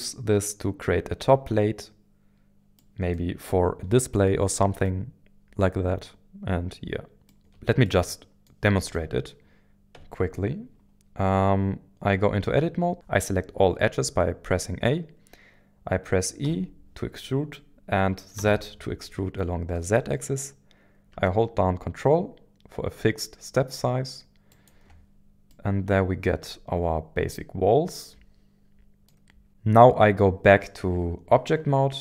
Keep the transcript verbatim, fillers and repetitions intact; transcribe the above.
this to create a top plate, maybe for a display or something like that. And yeah, let me just demonstrate it quickly. Um, I go into edit mode. I select all edges by pressing A. I press E to extrude and Z to extrude along the Z axis. I hold down Control for a fixed step size. And there we get our basic walls. Now I go back to object mode